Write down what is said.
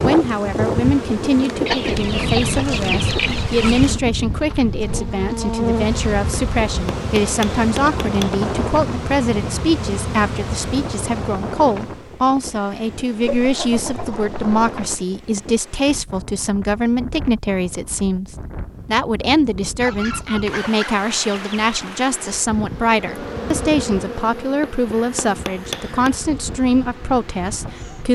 When, however, women continued to picket in the face of arrest, the administration quickened its advance into the venture of suppression. It is sometimes awkward indeed to quote the president's speeches after the speeches have grown cold. Also, a too vigorous use of the word democracy is distasteful to some government dignitaries, it seems. That would end the disturbance, and it would make our shield of national justice somewhat brighter. The stations of popular approval of suffrage, the constant stream of protests, to